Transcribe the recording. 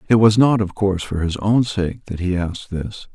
It was not, of course, for his own sake that he asked this.